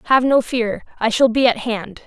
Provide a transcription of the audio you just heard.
Have no fear, I shall be at hand.